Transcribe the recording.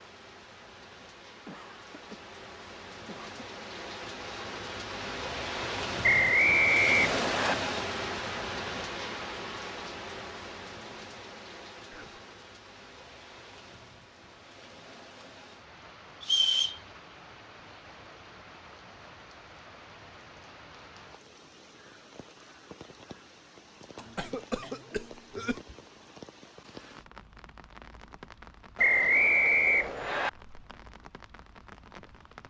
(no speech)